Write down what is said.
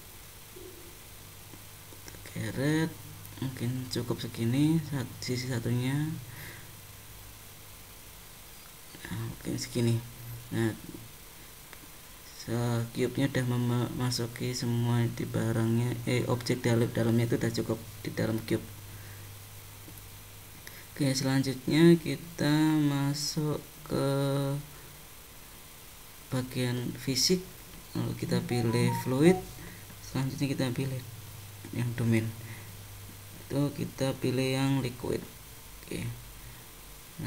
Caret mungkin cukup segini, sisi satunya. Nah, mungkin segini. Nah, cube-nya udah memasuki semua di barangnya, objek dalamnya itu udah cukup di dalam cube. Oke, selanjutnya kita masuk ke bagian fisik. Lalu kita pilih fluid, selanjutnya kita pilih yang domain, itu kita pilih yang liquid. Oke.